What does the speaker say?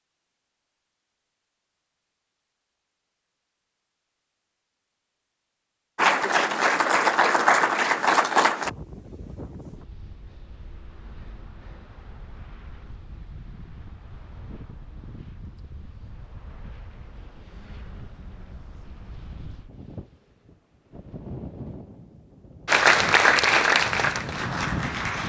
(no speech)